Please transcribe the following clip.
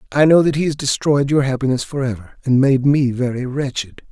I know that he has destroyed your happiness forever and made me very wretched.